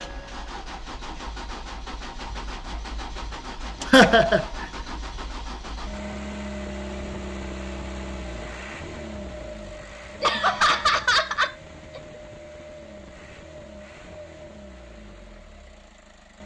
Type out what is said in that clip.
(no speech)